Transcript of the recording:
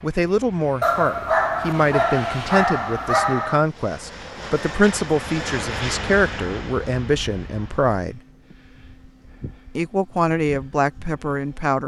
With a little more heart, he might have been contented with this new conquest, but the principal features of his character were ambition and pride. Equal quantity of black pepper in powder